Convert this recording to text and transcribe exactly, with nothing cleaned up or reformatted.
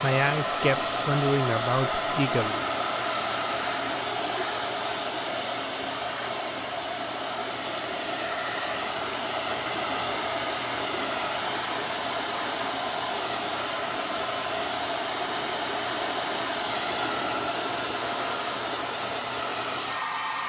My eyes kept wandering about eagerly.